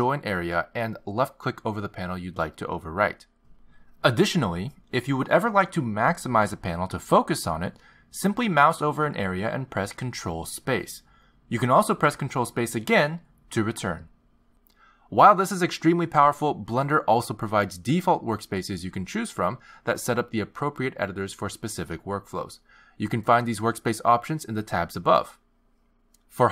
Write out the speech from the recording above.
join area and left-click over the panel you'd like to overwrite. Additionally, if you would ever like to maximize a panel to focus on it, simply mouse over an area and press Ctrl Space. You can also press Ctrl Space again to return. While this is extremely powerful, Blender also provides default workspaces you can choose from that set up the appropriate editors for specific workflows. You can find these workspace options in the tabs above.